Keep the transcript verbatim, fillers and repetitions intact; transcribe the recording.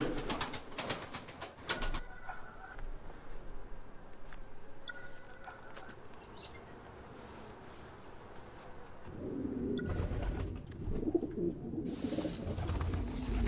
(no speech)